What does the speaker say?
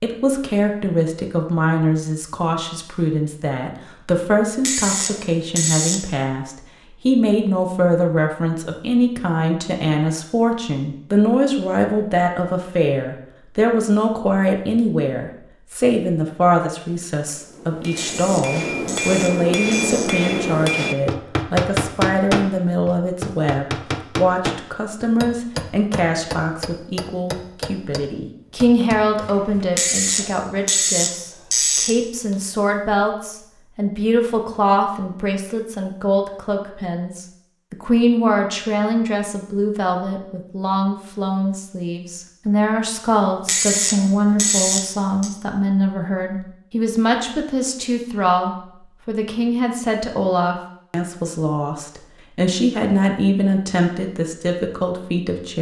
It was characteristic of Myners' cautious prudence that, the first intoxication having passed, he made no further reference of any kind to Anna's fortune. The noise rivaled that of a fair. There was no quiet anywhere, save in the farthest recess of each stall, where the lady in supreme charge of it, like a spider in the middle of its web, watched customers and cash box with equal cupidity. King Harold opened it and took out rich gifts, capes and sword belts, and beautiful cloth and bracelets and gold cloak pins. The queen wore a trailing dress of blue velvet with long flowing sleeves, and there are skalds that sing wonderful songs that men never heard. He was much with his two thrall, for the king had said to Olaf, France was lost, and she had not even attempted this difficult feat of charity.